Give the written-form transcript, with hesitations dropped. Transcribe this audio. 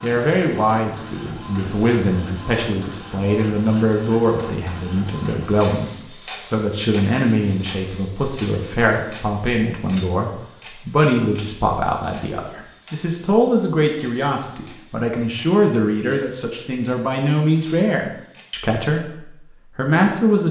They're very wise with wisdom, especially displayed in the number of doors they have in their dwelling, so that should an enemy in the shape of a pussy or a ferret pop in at one door, Buddy will just pop out at the other. This is told as a great curiosity, but I can assure the reader that such things are by no means rare. Scatter. Her master was a